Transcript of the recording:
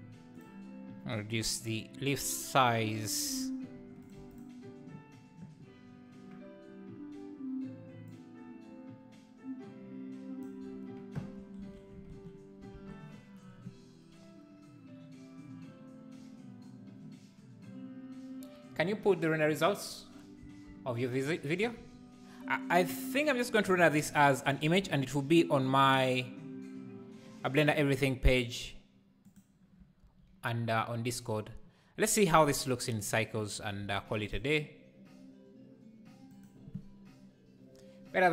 I'll reduce the leaf size. Can you put the render results of your video? I think I'm just going to render this as an image, and it will be on my Blender Everything page and on Discord. Let's see how this looks in Cycles and call it a day.